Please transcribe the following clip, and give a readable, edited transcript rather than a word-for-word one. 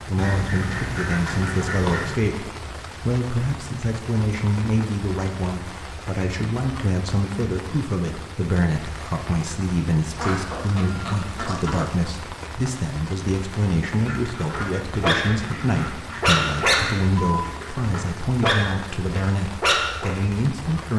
Lenore turned quickly then, since this fellow escaped. Well, perhaps this explanation may be the right one, but I should like to have some further proof of it. The baronet caught my sleeve, and his face gleamed white through the darkness. This, then, was the explanation of your stealthy expeditions at night. And the light at the window, as I pointed him out to the baronet, but in the instant